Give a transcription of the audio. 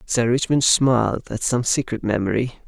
Sir Richmond smiled at some secret memory.